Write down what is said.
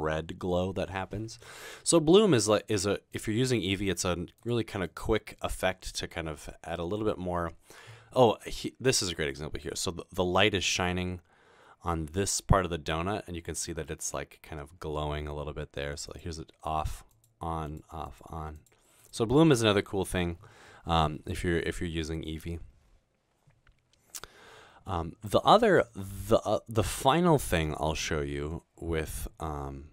red glow that happens. So bloom is if you're using Eevee, it's a really kind of quick effect to kind of add a little bit more. Oh, this is a great example here. So the light is shining on this part of the donut, and you can see that it's like kind of glowing a little bit there. So here's it off, on, off, on. So bloom is another cool thing if you're using Eevee. The final thing I'll show you with